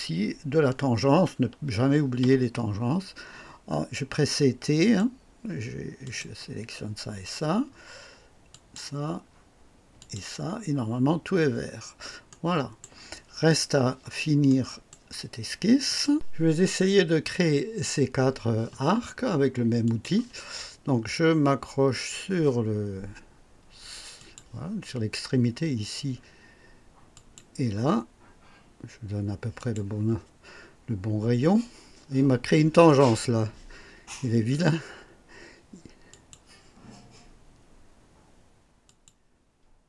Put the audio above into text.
Ici, de la tangence, ne jamais oublier les tangences. Je presse CT, hein, je sélectionne ça et ça, et normalement tout est vert. Voilà. Reste à finir cette esquisse. Je vais essayer de créer ces 4 arcs avec le même outil. Donc je m'accroche sur l'extrémité ici et là. Je donne à peu près le bon rayon. Et il m'a créé une tangence là. Il est vilain.